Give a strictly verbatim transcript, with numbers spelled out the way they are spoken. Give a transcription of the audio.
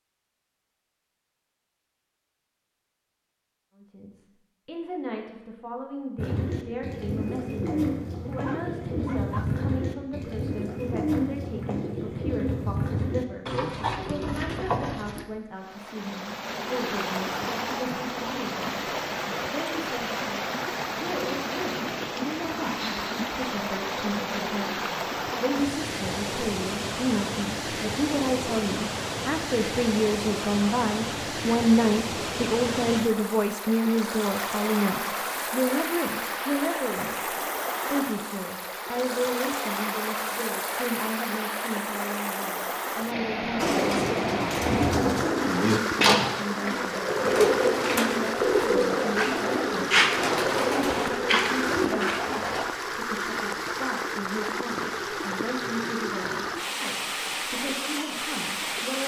Mountains. In the night of the following day, there came a messenger, who announced himself as coming from the person who had undertaken to procure the fox's liver. So the master of the house went out to see him. Oh goodness, he was disappointed. Then he said to him, "Here is good. You know what?" The shepherd turned his head. Then the sister was saying, "Do nothing, but do what I tell you." After three years had gone by, one night the old guy heard a voice near his door calling out, "Your Reverence, Your Reverence!" "Thank you, sir. I will listen to the spirit whom I have not seen for a long while, and I will pass it on to